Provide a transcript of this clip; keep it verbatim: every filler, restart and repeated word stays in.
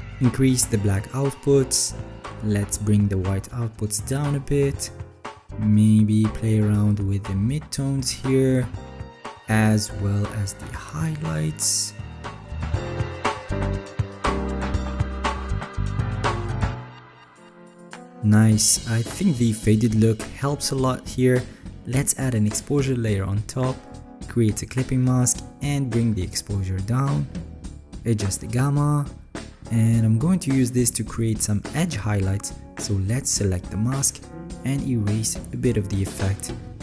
Increase the black outputs. Let's bring the white outputs down a bit. Maybe play around with the midtones here, as well as the highlights. Nice, I think the faded look helps a lot here. Let's add an exposure layer on top, create a clipping mask and bring the exposure down. Adjust the gamma, and I'm going to use this to create some edge highlights. So let's select the mask and erase a bit of the effect